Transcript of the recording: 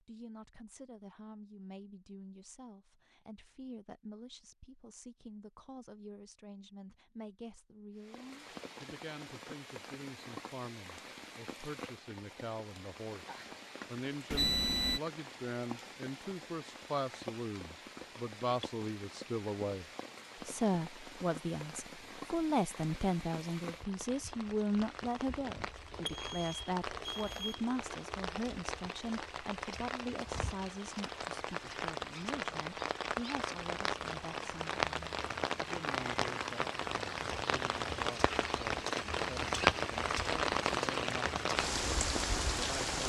Do you not consider the harm you may be doing yourself, and fear that malicious people seeking the cause of your estrangement may guess the real one? He began to think of doing some farming, of purchasing the cow and the horse, an engine, luggage van, and 2 first-class saloons, but Vasily was still away. Sir, was the answer, for less than 10,000 gold pieces he will not let her go. He declares that what would masters for her instruction and for bodily exercises, not to speak for the military, he has already spent that sum.